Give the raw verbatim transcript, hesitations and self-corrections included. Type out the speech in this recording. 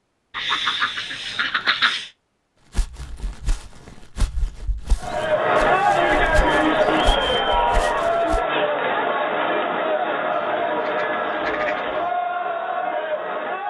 (no speech)